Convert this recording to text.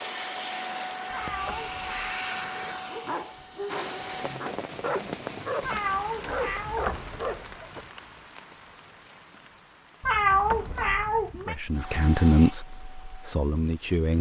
Expression of countenance, solemnly chewing.